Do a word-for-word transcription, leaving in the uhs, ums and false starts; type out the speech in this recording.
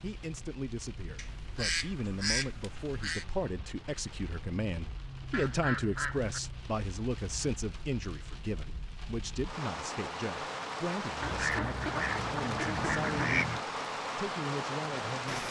He instantly disappeared, but even in the moment before he departed to execute her command, he had time to express by his look a sense of injury forgiven, which did not escape Joe. Brandon was stabbed by the elements in the siren, taking which Ronald had